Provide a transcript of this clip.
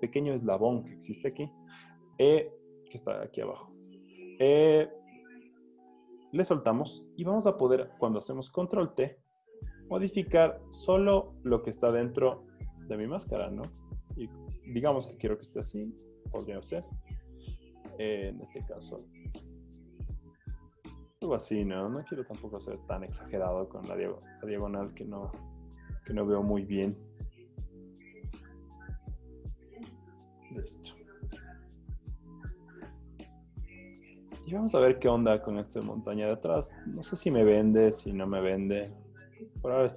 pequeño eslabón que existe aquí, que está aquí abajo. Le soltamos y vamos a poder, cuando hacemos Control T, modificar solo lo que está dentro de mi máscara, ¿no? Y digamos que quiero que esté así, podría ser. En este caso, algo así, ¿no? No quiero tampoco ser tan exagerado con la diagonal que no veo muy bien. Listo. Y vamos a ver qué onda con esta montaña de atrás. No sé si me vende, si no me vende. Por ahora